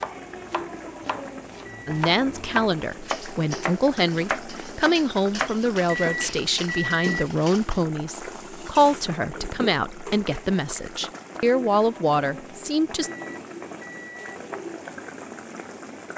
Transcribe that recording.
Nan's calendar when Uncle Henry, coming home from the railroad station behind the roan ponies, called to her to come out and get the message. The clear wall of water seemed to